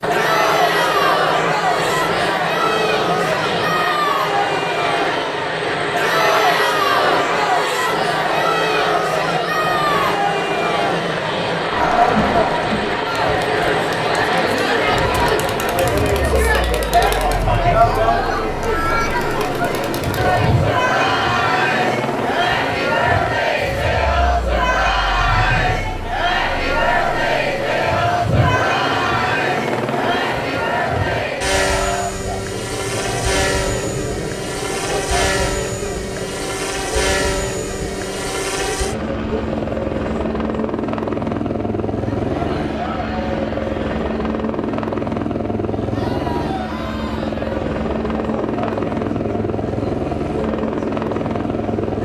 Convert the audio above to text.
(no speech)